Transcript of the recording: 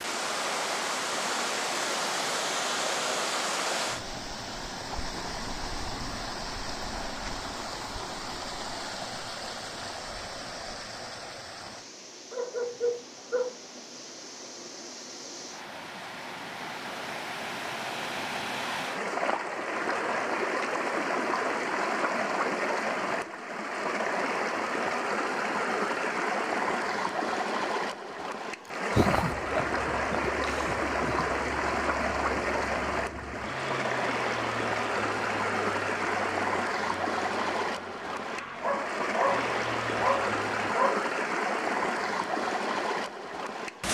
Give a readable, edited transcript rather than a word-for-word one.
(no speech)